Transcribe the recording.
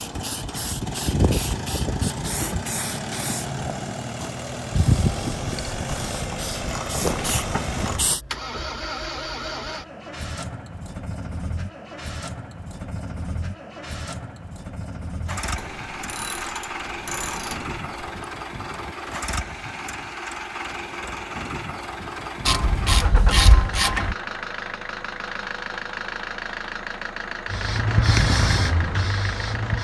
(no speech)